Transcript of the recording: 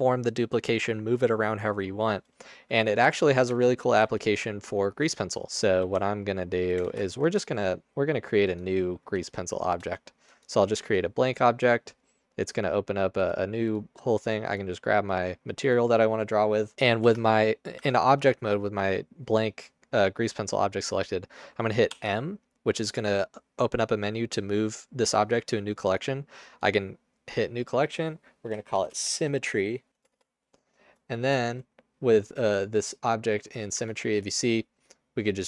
form the duplication, move it around however you want. And it actually has a really cool application for grease pencil. So what I'm going to do is we're going to create a new grease pencil object. So I'll just create a blank object. It's going to open up a new whole thing. I can just grab my material that I want to draw with. And with in object mode with my blank grease pencil object selected, I'm going to hit M, which is going to open up a menu to move this object to a new collection. I can hit new collection. We're going to call it symmetry. And then with this object in symmetry, if you see, we could just